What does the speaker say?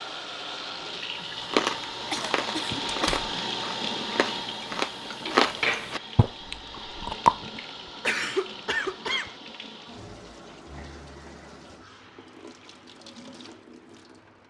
(no speech)